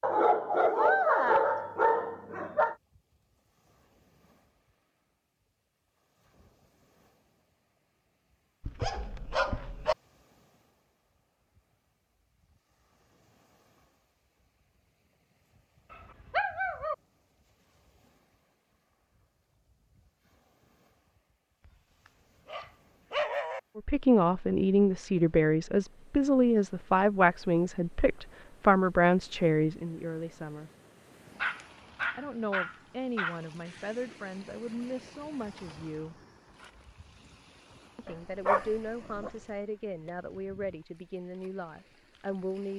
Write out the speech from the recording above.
Were picking off and eating the cedar berries as busily as the 5 waxwings had picked Farmer Brown's cherries in the early summer. I don't know of any one of my feathered friends I would miss so much as you. I think that it would do no harm to say it again now that we are ready to begin the new life, and will need